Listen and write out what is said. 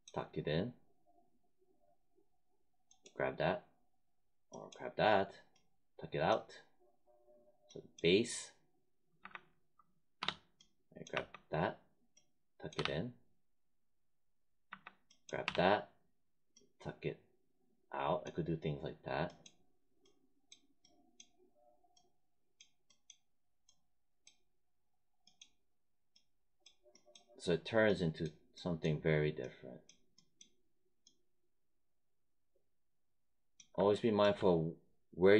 tucked it in. Grab that, or grab that, tuck it out. So base, I grab that, tuck it in. Grab that, tuck it out. I could do things like that. So it turns into something very different. Always be mindful of where